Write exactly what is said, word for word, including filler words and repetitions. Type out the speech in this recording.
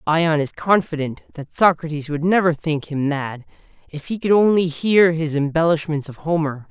Ion is confident that Socrates would never think him mad if he could only hear his embellishments of Homer.